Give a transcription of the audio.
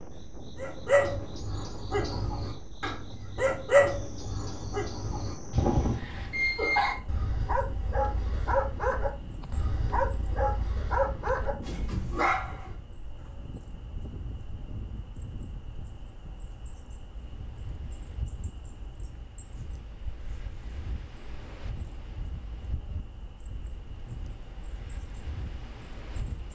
(no speech)